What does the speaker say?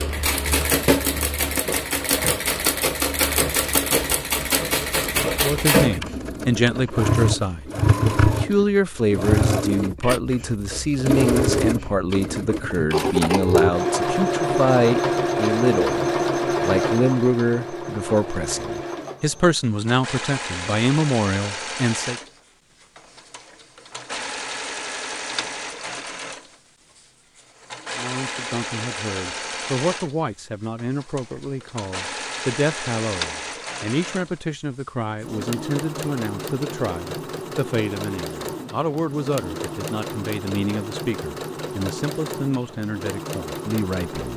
Both his hand and gently pushed her aside. Peculiar flavors due partly to the seasonings and partly to the curd being allowed to putrefy a little, like Limburger before pressing. His person was now protected by immemorial and sacred. Mr. Duncan had heard for what the whites have not inappropriately called the death hallow, and each repetition of the cry was intended to announce to the tribe the fate of an enemy. Not a word was uttered that did not convey the meaning of the speaker in the simplest and most energetic form. Lee Ripon.